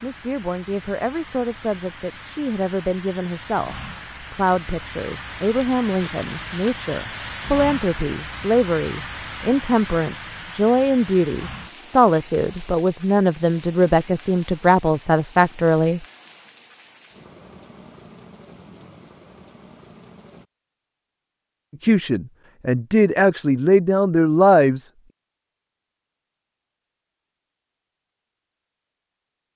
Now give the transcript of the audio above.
Miss Dearborn gave her every sort of subject that she had ever been given herself: cloud pictures, Abraham Lincoln, nature, philanthropy, slavery, intemperance, joy and duty, solitude, but with none of them did Rebecca seem to grapple satisfactorily. And did actually lay down their lives